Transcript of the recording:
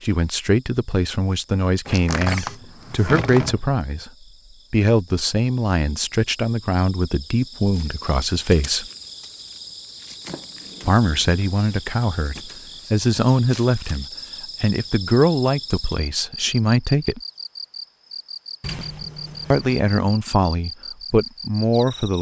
She went straight to the place from which the noise came, and, to her great surprise, beheld the same lion stretched on the ground with a deep wound across his face. Farmer said he wanted a cowherd, as his own had left him, and if the girl liked the place, she might take it. Partly at her own folly, but more for the